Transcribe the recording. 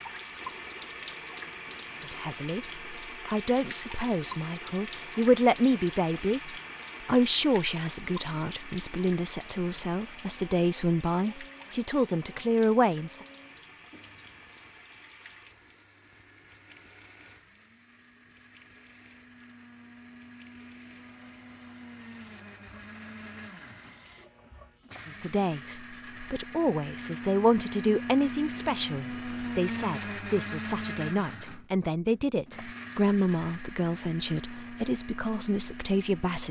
said heavily. "I don't suppose, Michael, you would let me be baby?" "I'm sure she has a good heart," Miss Belinda said to herself as the days went by. She told them to clear away and said, the days, but always if they wanted to do anything special, they said this was Saturday night, and then they did it. "Grandmamma," the girl ventured, "it is because Miss Octavia Bassett